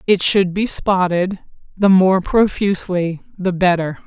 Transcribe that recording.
It should be spotted. The more profusely, the better.